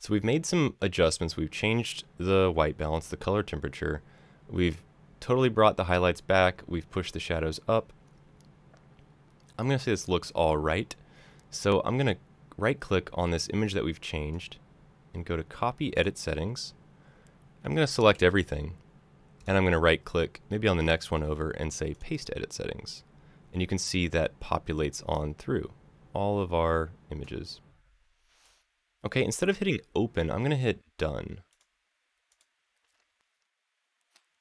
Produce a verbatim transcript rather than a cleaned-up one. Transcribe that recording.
So we've made some adjustments. We've changed the white balance, the color temperature. We've totally brought the highlights back. We've pushed the shadows up. I'm going to say this looks all right. So I'm going to right click on this image that we've changed and go to Copy Edit Settings. I'm going to select everything and I'm going to right click maybe on the next one over and say Paste Edit Settings. And you can see that populates on through all of our images. Okay, instead of hitting open, I'm going to hit done.